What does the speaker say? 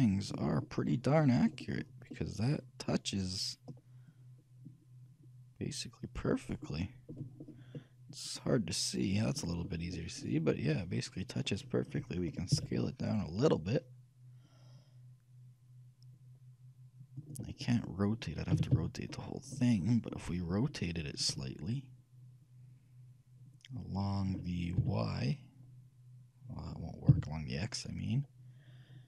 Things are pretty darn accurate because that touches basically perfectly. It's hard to see. That's a little bit easier to see, but yeah, basically touches perfectly. We can scale it down a little bit. I can't rotate. I'd have to rotate the whole thing, but if we rotated it slightly along the Y, well, that won't work along the X, I mean.